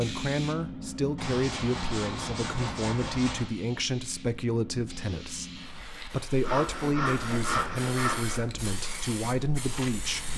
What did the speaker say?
and Cranmer still carried the appearance of a conformity to the ancient speculative tenets. But they artfully made use of Henry's resentment to widen the breach